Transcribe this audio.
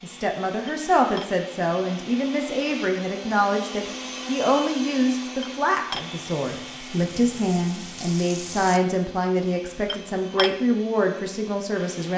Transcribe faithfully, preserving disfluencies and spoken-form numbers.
The stepmother herself had said so, and even Miss Avery had acknowledged that he only used the flat of the sword, licked his hand, and made signs implying that he expected some great reward for signal services rendered.